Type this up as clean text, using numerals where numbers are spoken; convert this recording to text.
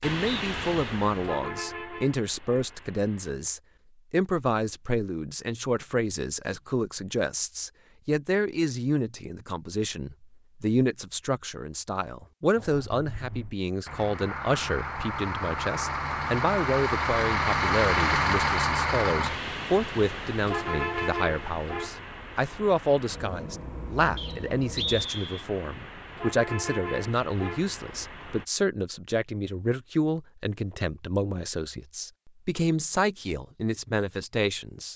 It may be full of monologues, interspersed cadenzas, improvised preludes, and short phrases, as Kullak suggests, yet there is unity in the composition, the units of structure and style. One of those unhappy beings called an usher peeped into my chest, and by way of acquiring popularity with mistresses and scholars, forthwith denounced me to the higher powers. I threw off all disguise, laughed at any suggestion of reform, which I considered as not only useless, but certain of subjecting me to ridicule and contempt among my associates, became psychical in its manifestations,